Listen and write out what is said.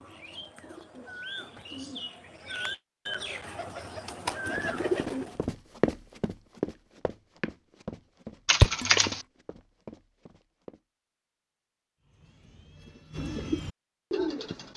(no speech)